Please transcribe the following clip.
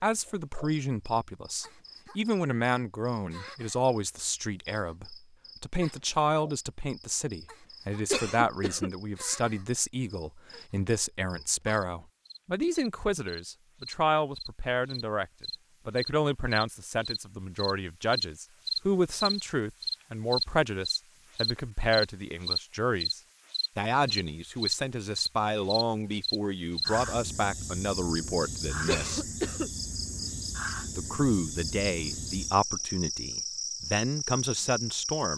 As for the Parisian populace, even when a man grown, it is always the street Arab. To paint the child is to paint the city, and it is for that reason that we have studied this eagle in this errant sparrow. By these inquisitors, the trial was prepared and directed, but they could only pronounce the sentence of the majority of judges, who, with some truth and more prejudice, had been compared to the English juries. Diogenes, who was sent as a spy long before you, brought us back another report than this. The crew, the day, the opportunity. Then comes a sudden storm.